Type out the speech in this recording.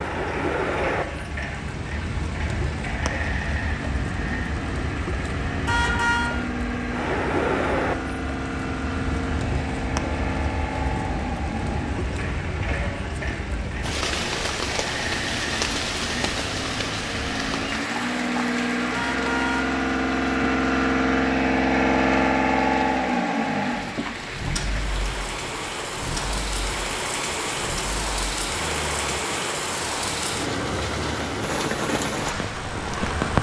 (no speech)